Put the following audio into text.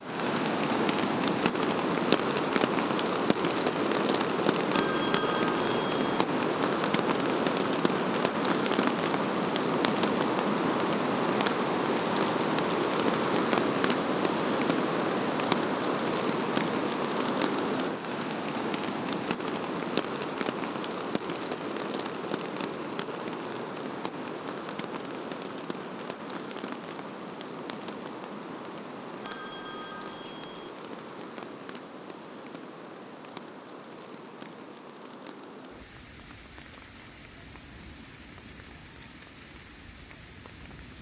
(no speech)